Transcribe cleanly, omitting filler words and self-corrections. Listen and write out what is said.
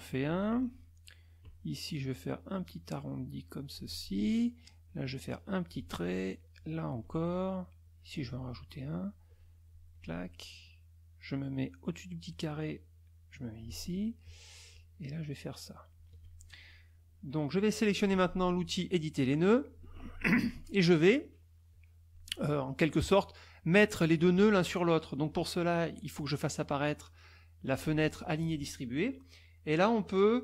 fait un. Ici je vais faire un petit arrondi comme ceci. Là je vais faire un petit trait. Là encore. Ici je vais en rajouter un. Clac. Je me mets au-dessus du petit carré. Je me mets ici. Et là je vais faire ça. Donc je vais sélectionner maintenant l'outil éditer les nœuds. Et je vais en quelque sorte mettre les deux nœuds l'un sur l'autre. Donc pour cela il faut que je fasse apparaître la fenêtre aligner distribuer. Et là on peut